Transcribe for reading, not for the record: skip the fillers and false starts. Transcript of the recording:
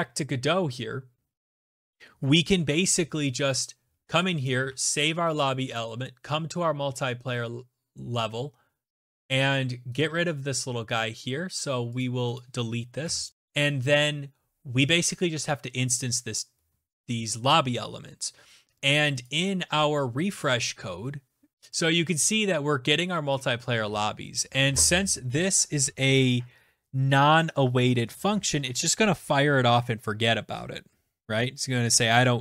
back to Godot here, we can basically just come in here, save our lobby element, come to our multiplayer level, and get rid of this little guy here. So we will delete this. And then we basically just have to instance these lobby elements. And in our refresh code, so you can see that we're getting our multiplayer lobbies. And since this is a non-awaited function, it's just going to fire it off and forget about it, right? It's going to say, I don't